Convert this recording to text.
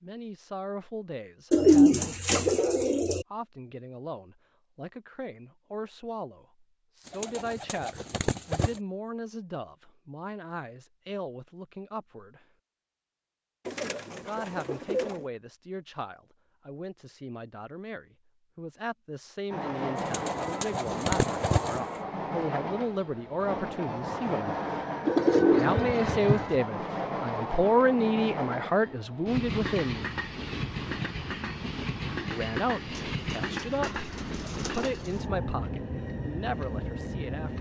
Many sorrowful days I had with her, often getting alone, like a crane or a swallow. So did I chatter, and did mourn as a dove, mine eyes ail with looking upward. God having taken away this dear child, I went to see my daughter Mary, who was at this same Indian town, at a wigwam not very far off, where we had little liberty or opportunity to see one another. Now may I say with David, I am poor and needy, and my heart is wounded within me. I ran out, catched it up, and put it into my pocket, and never let her see it after.